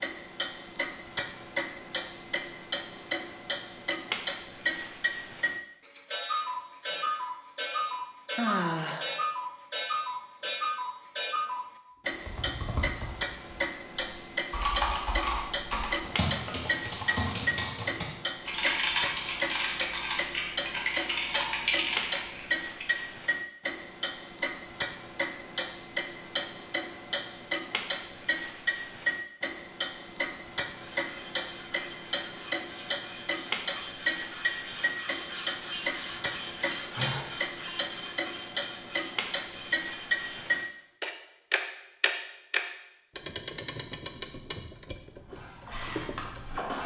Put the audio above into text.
(no speech)